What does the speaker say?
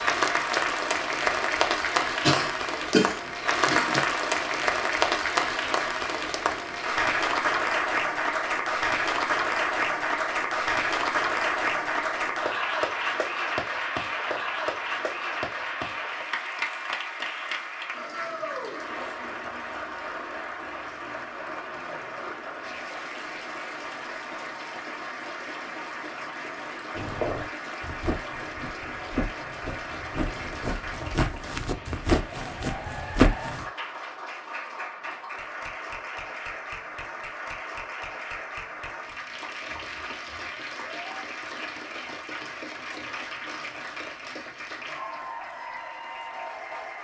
(no speech)